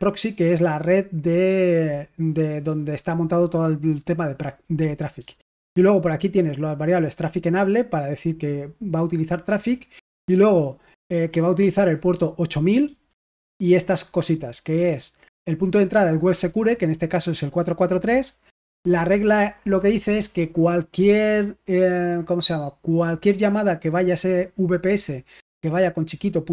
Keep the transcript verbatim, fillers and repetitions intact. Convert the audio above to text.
Proxy, que es la red de, de donde está montado todo el tema de, de Traffic. Y luego por aquí tienes las variables Traffic Enable para decir que va a utilizar Traffic, y luego eh, que va a utilizar el puerto ocho mil y estas cositas, que es el punto de entrada del Web Secure, que en este caso es el cuatro cuatro tres. La regla lo que dice es que cualquier, eh, ¿cómo se llama? Cualquier llamada que vaya a ser V P S, que vaya con chiquito